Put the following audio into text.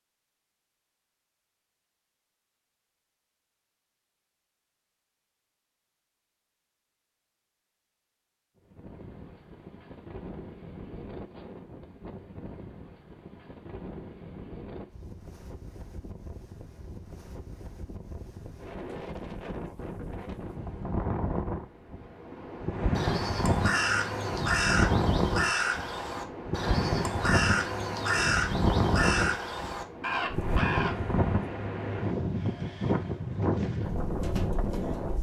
(no speech)